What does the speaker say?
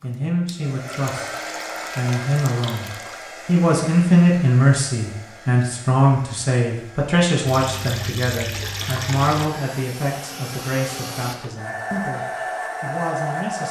In him she would trust, and in him alone. He was infinite in mercy, and strong to save. Patricius watched them together, and marveled at the effects of the grace of baptism. It was necessary